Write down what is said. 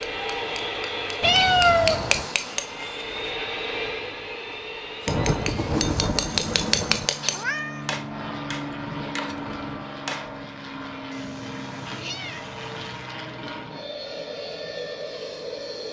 (no speech)